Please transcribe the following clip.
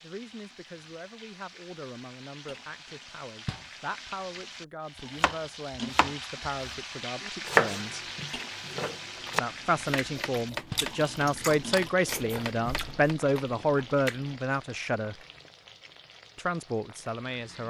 The reason is because wherever we have order among a number of active powers, that power which regards the universal end moves the powers which regard particular ends. That fascinating form, that just now swayed so gracefully in the dance, bends over the horrid burden without a shudder. Transport with Salome is her